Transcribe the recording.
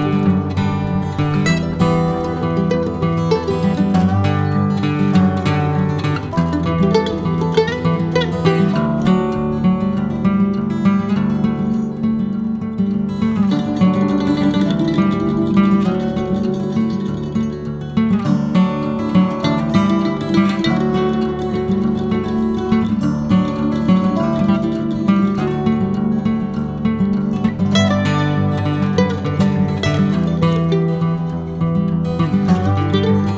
(no speech)